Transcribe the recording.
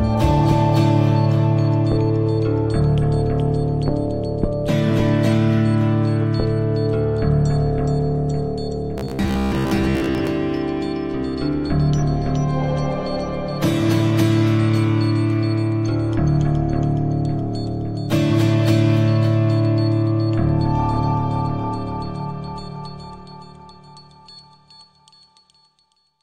(no speech)